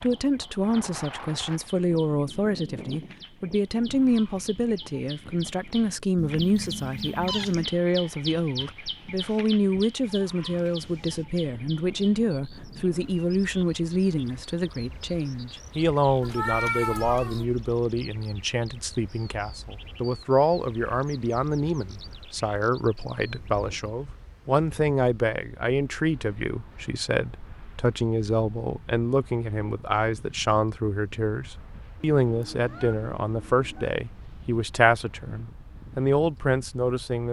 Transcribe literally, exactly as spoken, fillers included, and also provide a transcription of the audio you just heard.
To attempt to answer such questions fully or authoritatively would be attempting the impossibility of constructing a scheme of a new society out of the materials of the old, before we knew which of those materials would disappear and which endure through the evolution which is leading us to the great change. He alone did not obey the law of immutability in the enchanted sleeping castle. The withdrawal of your army beyond the Niemen, sire, replied Balashov. One thing I beg, I entreat of you, she said, touching his elbow and looking at him with eyes that shone through her tears. Feeling this at dinner on the first day, he was taciturn, and the old prince, noticing